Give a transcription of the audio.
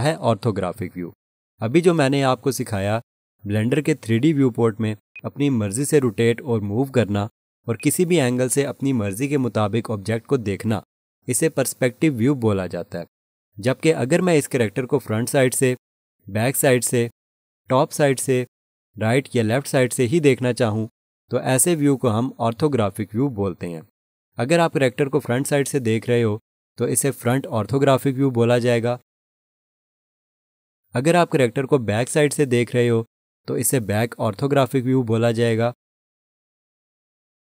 है orthographic view. अभी जो मैंने आपको सिखाया ब्लेंडर के 3D व्यू पोर्ट में अपनी मर्जी से रोटेट और मूव करना और किसी भी एंगल से अपनी मर्जी के मुताबिक ऑब्जेक्ट को देखना, इसे पर्सपेक्टिव व्यू बोला जाता है। जबकि अगर मैं इस कैरेक्टर को फ्रंट साइड से, बैक साइड से, टॉप साइड से, राइट या लेफ्ट साइड से ही देखना चाहूँ तो ऐसे व्यू को हम ऑर्थोग्राफिक व्यू बोलते हैं। अगर आप कैरेक्टर को फ्रंट साइड से देख रहे हो तो इसे फ्रंट ऑर्थोग्राफिक व्यू बोला जाएगा। अगर आप कैरेक्टर को बैक साइड से देख रहे हो तो इसे बैक ऑर्थोग्राफिक व्यू बोला जाएगा।